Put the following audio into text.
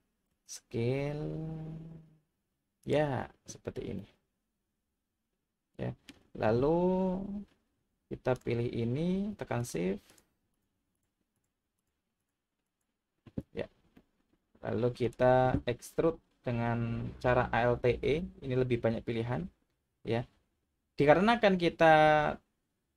scale ya seperti ini ya. Lalu kita pilih ini, tekan shift ya. Lalu kita extrude dengan cara ALTE, ini lebih banyak pilihan ya. Dikarenakan kita